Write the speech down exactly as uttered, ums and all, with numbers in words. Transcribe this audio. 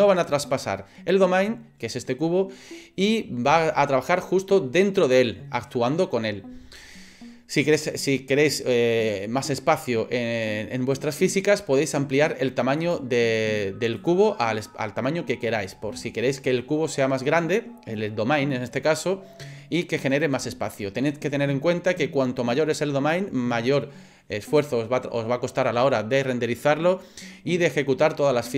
no van a traspasar el domain, que es este cubo, y va a trabajar justo dentro de él, actuando con él. Si queréis, si queréis eh, más espacio en, en vuestras físicas, podéis ampliar el tamaño de, del cubo al, al tamaño que queráis. Por si queréis que el cubo sea más grande, el domain en este caso, y que genere más espacio. Tened que tener en cuenta que cuanto mayor es el domain, mayor esfuerzo os va, os va a costar a la hora de renderizarlo y de ejecutar todas las físicas.